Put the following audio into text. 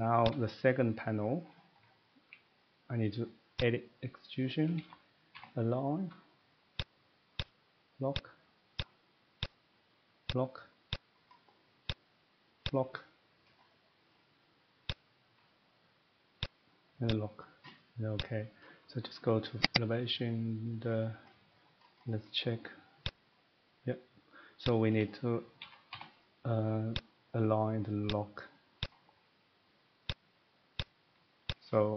Now the second panel, I need to edit extrusion, align, lock, lock, lock, and lock. Okay, so just go to elevation, let's check. Yep, so we need to align the lock. So